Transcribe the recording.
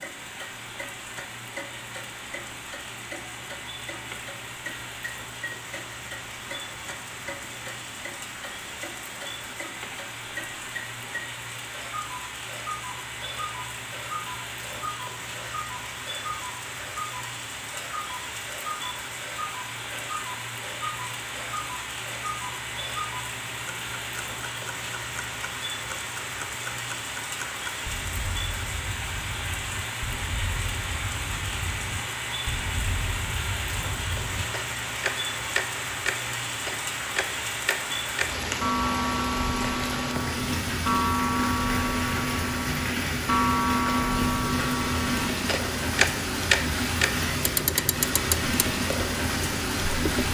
(no speech)